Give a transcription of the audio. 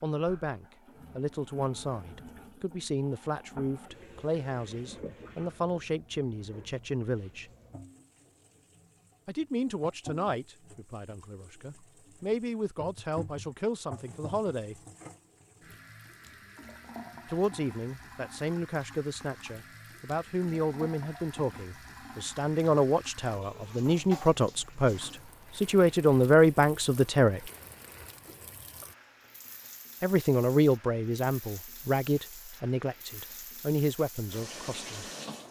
On the low bank, a little to one side, could be seen the flat-roofed, clay houses and the funnel-shaped chimneys of a Chechen village. "I did mean to watch tonight," replied Uncle Eroshka. "Maybe, with God's help, I shall kill something for the holiday." Towards evening, that same Lukashka the Snatcher, about whom the old women had been talking, was standing on a watchtower of the Nizhny Prototsk post, situated on the very banks of the Terek. Everything on a real brave is ample, ragged, and neglected. Only his weapons are costly.